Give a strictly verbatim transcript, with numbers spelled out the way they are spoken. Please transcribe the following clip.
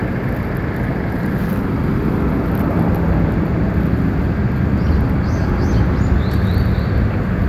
(no speech)